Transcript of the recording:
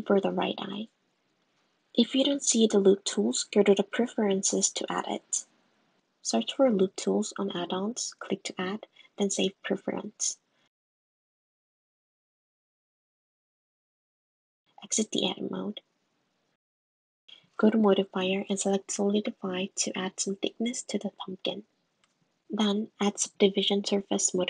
for the right eye. If you don't see the Loop Tools, go to the Preferences to add it. Search for Loop Tools on Add-ons, click to add, then save Preference. Exit the Edit mode. Go to Modifier and select Solidify to add some thickness to the pumpkin. Then add Subdivision Surface Modifier.